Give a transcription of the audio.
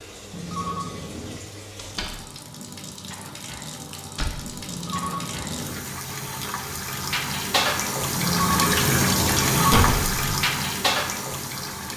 (no speech)